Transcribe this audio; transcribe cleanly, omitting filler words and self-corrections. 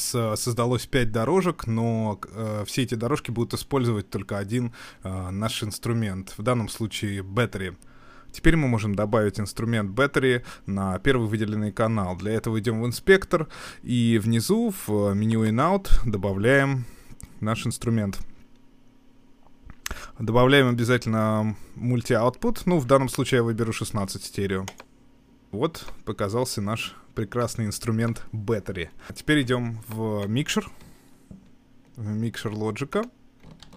создалось 5 дорожек, но все эти дорожки будут использовать только один наш инструмент, в данном случае battery. Теперь мы можем добавить инструмент battery на первый выделенный канал. Для этого идем в инспектор и внизу в меню In-Out добавляем наш инструмент. Добавляем обязательно multi-output, в данном случае я выберу 16 стерео. Вот показался наш прекрасный инструмент battery. Теперь идем в Mixer Logic.